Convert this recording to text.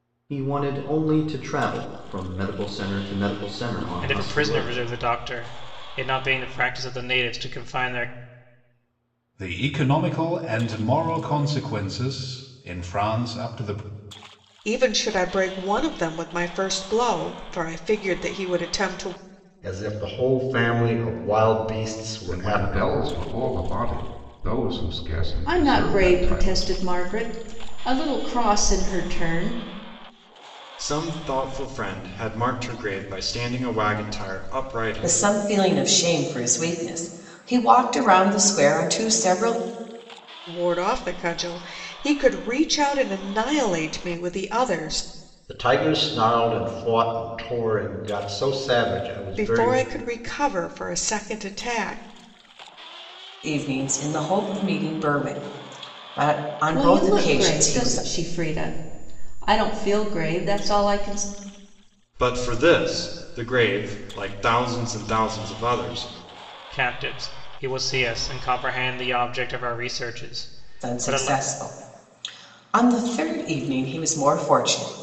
He wanted only to travel from medical center to medical center on and if a prisoner visited the doctor, it not being the practice of the natives to confine their... The economical and moral consequences in France up to the... Even should I break one of them with my first blow, for I figured that he would attempt to... As if the whole family of wild beasts were at bells with all the body, those who scarcely... I'm not brave, protested Margaret, a little cross in her turn. Some thoughtful friend had marked her grave by standing a wagon tire upright. With some feeling of shame for his weakness, he walked around the square unto several... Ward off the cudgel. He could reach out and annihilate me with the others. The tigers snarled and fought and tore and got so savage I was before I could recover for a second attack. Evenings in the hope of meeting Berman, but on both occasions he was... she, Frida. I don't feel grave, that's all I can say. But for this, the grave, like thousands and thousands of others, captives, he will see us and comprehend the object of our researches. Unsuccessful. On the third evening he was more fortunate.